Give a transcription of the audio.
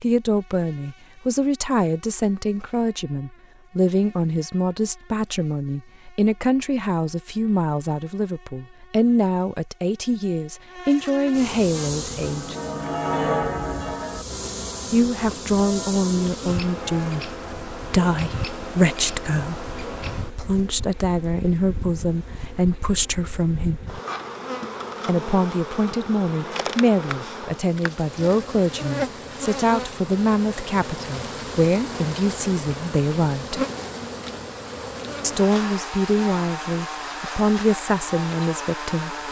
Theodore Burney was a retired dissenting clergyman, living on his modest patrimony in a country house a few miles out of Liverpool, and now at 80 years enjoying a hale old age. "You have drawn on your own doom. Die, wretched girl!" plunged a dagger in her bosom and pushed her from him. And upon the appointed morning, Marian, attended by the old clergyman, set out for the mammoth capital, where in due season they arrived. The storm was beating wildly upon the assassin and his victim,